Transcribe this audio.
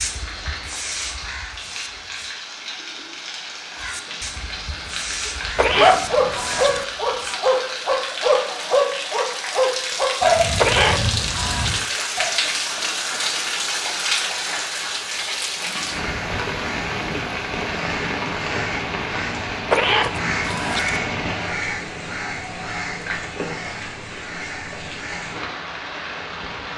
(no speech)